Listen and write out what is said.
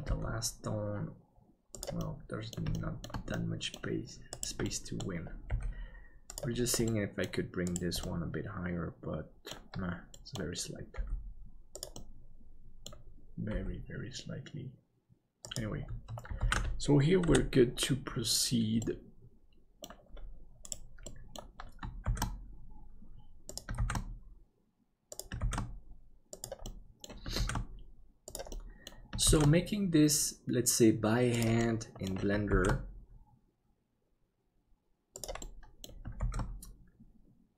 The last stone, well, there's not that much space to win. We're just seeing if I could bring this one a bit higher, but nah, it's very slight. Very, very slightly. Anyway, so here we're good to proceed. So making this, let's say, by hand in Blender,